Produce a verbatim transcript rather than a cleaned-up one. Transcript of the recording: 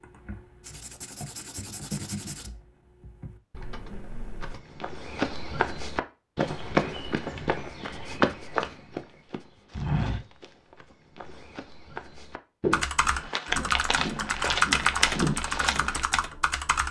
(no speech)